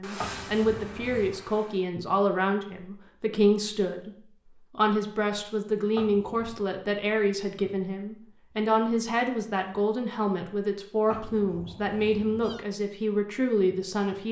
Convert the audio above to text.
And with the furious Colchians all around him, the king stood. On his breast was the gleaming corselet that Ares had given him, and on his head was that golden helmet with its 4 plumes that made him look as if he were truly the son of Helios.